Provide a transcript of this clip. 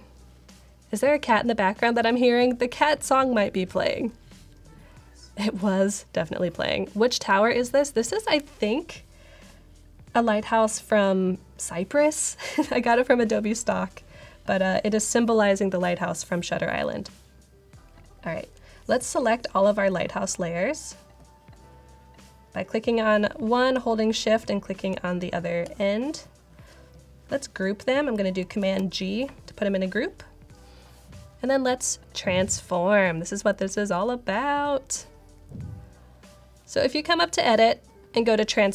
Is there a cat in the background that I'm hearing? The cat song might be playing. It was definitely playing. Which tower is this? This is, I think, a lighthouse from Cyprus. I got it from Adobe Stock, but it is symbolizing the lighthouse from Shutter Island. All right, let's select all of our lighthouse layers by clicking on one, holding Shift, and clicking on the other end. Let's group them. I'm gonna do Command G to put them in a group. And then let's transform. This is what this is all about. So if you come up to Edit and go to Transform,